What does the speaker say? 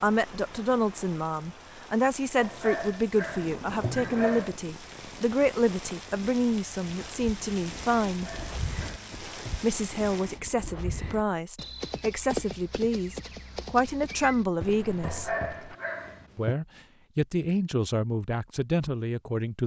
I met Dr. Donaldson, ma'am, and as he said fruit would be good for you, I have taken the great liberty of bringing you some that seemed to me fine." Mrs. Hale was excessively surprised, excessively pleased, quite in a tremble of eagerness. "Yet the angels are moved accidentally according to